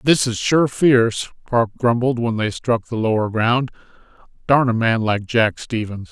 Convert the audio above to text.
"This is sure fierce," Park grumbled when they struck the lower ground. "Darn a man like Jack Stevens."